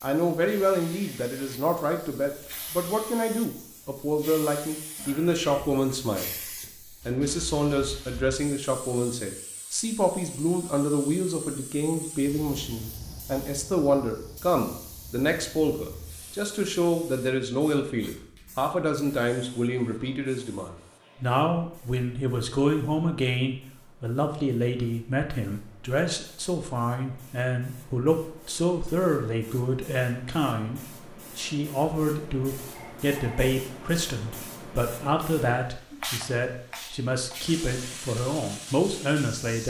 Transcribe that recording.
I know very well indeed that it is not right to bet, but what can I do? A poor girl like me? Even the shopwoman smiled, and Mrs. Saunders, addressing the shopwoman, said, "Sea poppies bloomed under the wheels of a decaying bathing machine." And Esther wondered, "Come, the next polka," just to show that there is no ill feeling. 6 times William repeated his demand. Now, when he was going home again, a lovely lady met him, dressed so fine, and who looked so thoroughly good and kind. She offered to get the babe christened, but after that, she said she must keep it for her own. Most earnestly